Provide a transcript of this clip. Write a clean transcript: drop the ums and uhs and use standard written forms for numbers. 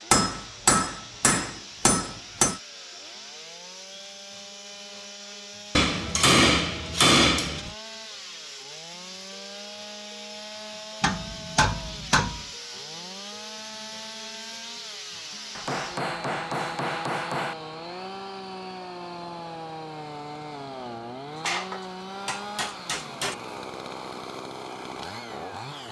(no speech)